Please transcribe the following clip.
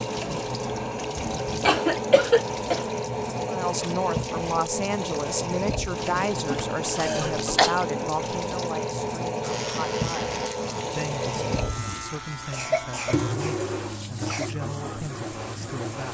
Miles north from Los Angeles, miniature geysers are said to have spouted volcano-like streams of hot mud. Saying this, circumstances have been changing, and the general opinion is still that